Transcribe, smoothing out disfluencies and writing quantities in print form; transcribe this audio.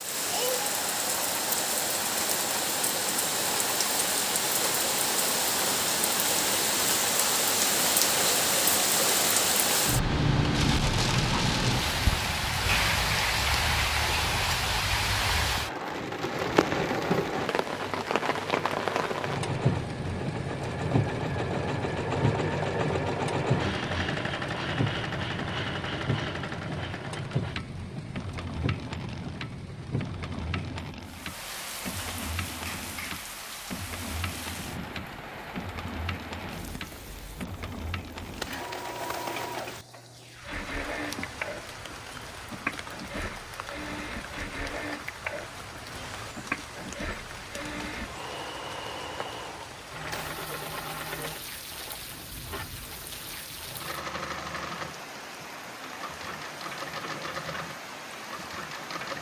(no speech)